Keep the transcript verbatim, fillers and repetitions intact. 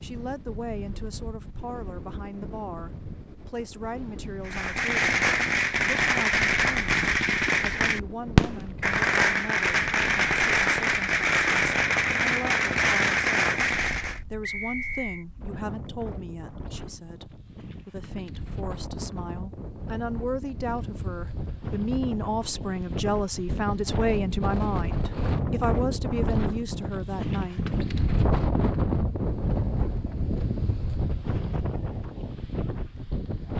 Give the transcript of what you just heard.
She led the way into a sort of parlor behind the bar, placed writing materials on a table, looked like an attorney, as only one woman can look like another under certain circumstances, and left us by ourselves. "There is one thing you haven't told me yet," she said, with a faint, forced smile. An unworthy doubt of her, the mean offspring of jealousy, found its way into my mind. If I was to be of any use to her that night